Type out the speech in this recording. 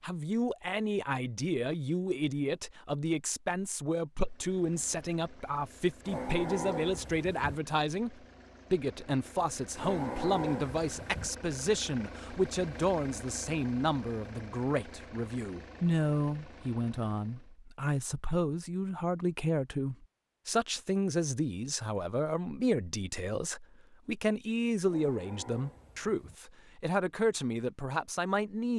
Have you any idea, you idiot, of the expense we're put to in setting up our 50 pages of illustrated advertising? Bigot and Fawcett's home plumbing device exposition, which adorns the same number of the great review. No, he went on. I suppose you'd hardly care to. Such things as these, however, are mere details. We can easily arrange them. Truth, it had occurred to me that perhaps I might need